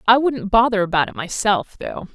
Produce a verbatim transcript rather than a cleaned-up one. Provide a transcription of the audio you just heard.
I wouldn't bother about it myself, though.